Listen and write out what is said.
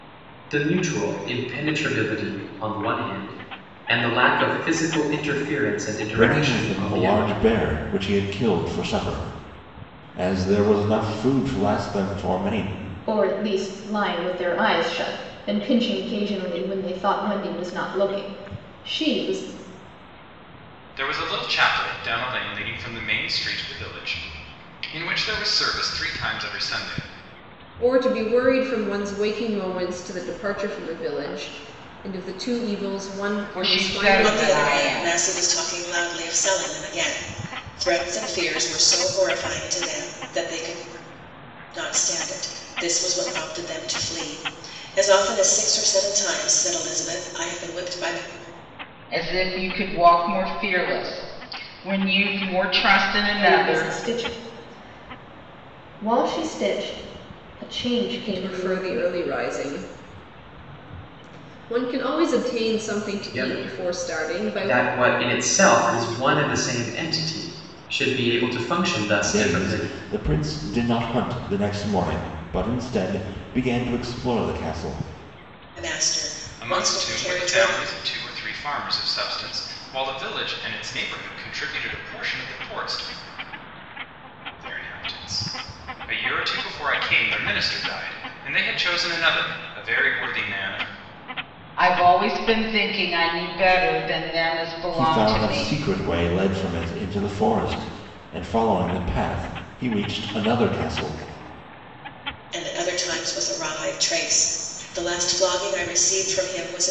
The mutual impenetrability on the one hand, and the lack of physical interference and interaction on the other. Bringing with him a large bear which he had killed for supper, as there was enough food to last them for many. Or at least lying with their eyes shut, and pinching occasionally when they thought Wendy was not looking. She was... There was a little chapel down a lane leading from the main street of the village, in which there was service 3 times every Sunday. Or to be worried from one's waking moments to the departure from the village, and of the 2 evils, one or his final... On the other hand, Massa was talking loudly of selling them again. Threats and fears were so horrifying to them that they could not stand it. This was what prompted them to flee. As often as 6 or 7 times, said Elizabeth, I have been whipped by them. As if you could walk more fearless, when you've more trust in another. While she stitched, a change came for the early rising. One can always obtain something to eat before starting by that what in itself is one and the same entity should be able to function thus differently. The prince did not hunt the next morning, but instead began to explore the castle. The master. Amongst whom were the families of 2 or 3 farmers of substance, while the village and its neighborhood contributed a portion of the ports to their inhabitants. A year or 2 before I came, their minister died, and they had chosen another, a very worthy man. I've always been thinking I knew better than them as belonged to me. He found a secret way led from it into the forest, and following the path, he reached another castle. And at other times was a rawhide trace. The last flogging I received from him was